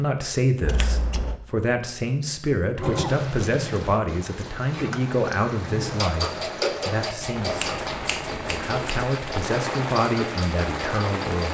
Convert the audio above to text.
not say this. For that same Spirit which doth possess your bodies at the time that ye go out of this life, that same Spirit will have power to possess your body in that eternal world.